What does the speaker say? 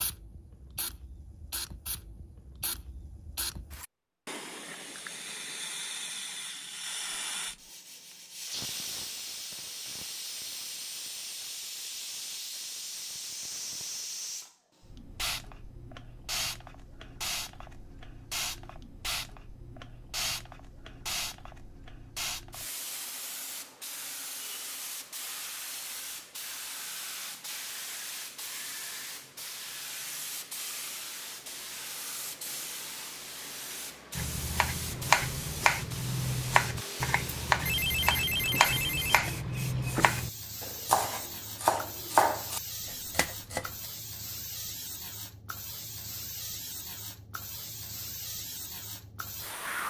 (no speech)